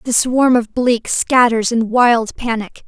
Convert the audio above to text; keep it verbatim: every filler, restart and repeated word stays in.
The swarm of bleaks scatters in wild panic.